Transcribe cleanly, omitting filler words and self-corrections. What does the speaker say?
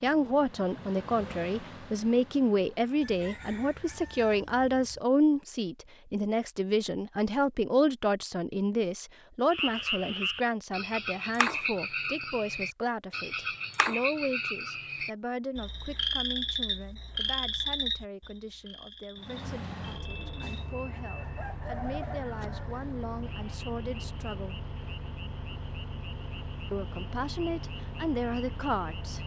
Young Wharton, on the contrary, was making way every day, and what with securing Alda's own seat in the next division and helping old Dodgson in this, Lord Maxwell and his grandson had their hands full. Dick Boyce was glad of it. Low wages, the burden of quick-coming children, the bad sanitary condition of their wretched cottage, and poor health had made their lives one long and sordid struggle. They were compassionate, and there are the cards.